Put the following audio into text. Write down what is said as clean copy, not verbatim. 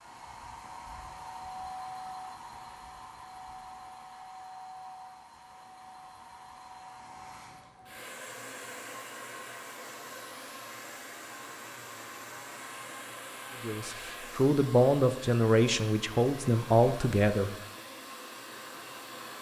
Through the bond of generation which holds them all together.